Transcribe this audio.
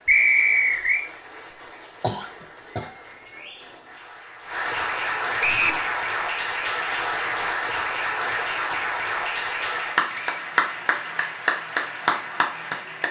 (no speech)